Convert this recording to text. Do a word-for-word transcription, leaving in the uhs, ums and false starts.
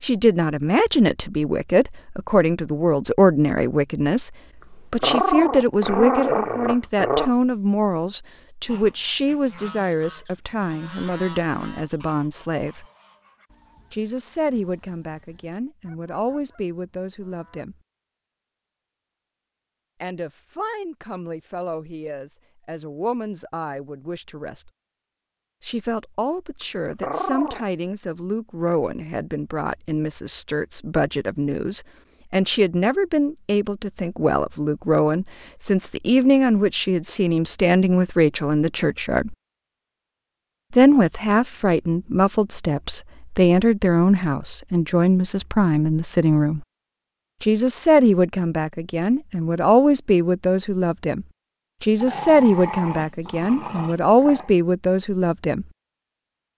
She did not imagine it to be wicked, according to the world's ordinary wickedness, but she feared that it was wicked according to that tone of morals to which she was desirous of tying her mother down as a bond slave. Jesus said he would come back again and would always be with those who loved him. And a fine comely fellow he is, as a woman's eye would wish to rest. She felt all but sure that some tidings of Luke Rowan had been brought in Missus Sturt's budget of news, and she had never been able to think well of Luke Rowan since the evening on which she had seen him standing with Rachel in the churchyard. Then, with half-frightened, muffled steps, they entered their own house and joined Missus Prime in the sitting-room. Jesus said he would come back again and would always be with those who loved him. Jesus said he would come back again and would always be with those who loved him.